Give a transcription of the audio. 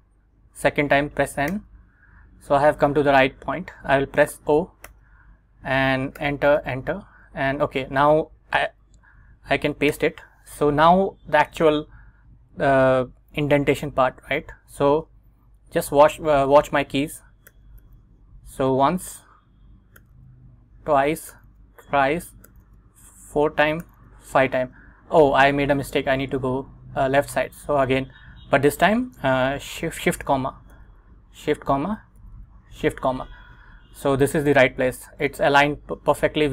second time press N. So I have come to the right point. I will press O and enter, and okay, now I can paste it. So now the actual indentation part, right? So just watch my keys. So once, twice, thrice, 4 times, 5 times. Oh, I made a mistake. I need to go left side. So again, but this time shift comma. So this is the right place. It's aligned perfectly